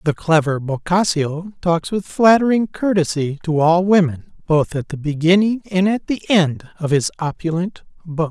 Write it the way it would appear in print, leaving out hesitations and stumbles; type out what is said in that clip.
The clever Boccaccio talks with flattering courtesy to all women, both at the beginning and at the end of his opulent book.